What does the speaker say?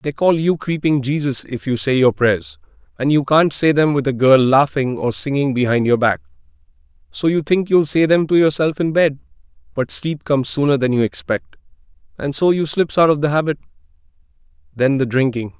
They call you creeping Jesus if you say your prayers, and you can't say them with a girl laughing or singing behind your back. So you think you'll say them to yourself in bed, but sleep comes sooner than you expect, and so you slips out of the habit. Then the drinking.